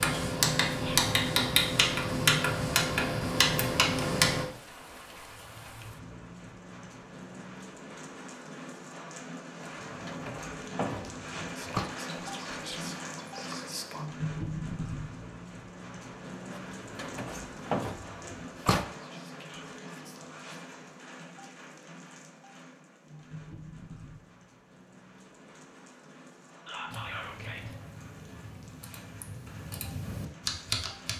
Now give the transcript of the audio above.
(no speech)